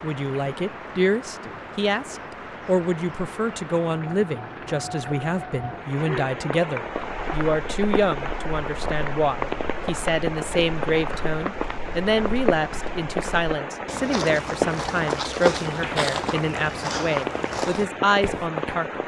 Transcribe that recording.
"Would you like it, dearest?" he asked. "Or would you prefer to go on living just as we have been, you and I together?" "You are too young to understand why," he said in the same grave tone, and then relapsed into silence, sitting there for some time stroking her hair in an absent way, with his eyes on the carpet.